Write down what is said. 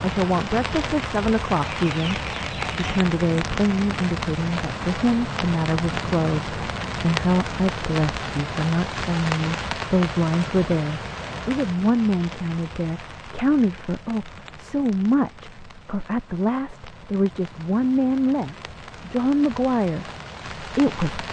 I shall want breakfast at 7 o'clock, Susan." He turned away, plainly indicating that for him the matter was closed. And how I blessed you for not telling me those lines were there. Even one man counted there, counted for, oh, so much. For at the last, there was just one man left, John McGuire. It was